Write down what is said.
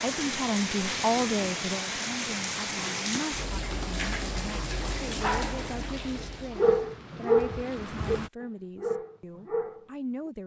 I've been challenging all day today, counting at least not practicing for the math. Feel weird without looking straight, but I'm right there with my infirmities. I know they're